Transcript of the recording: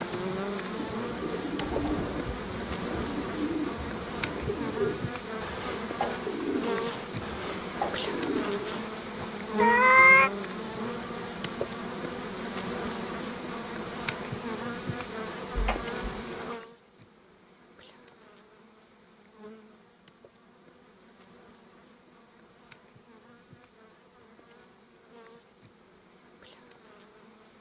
(no speech)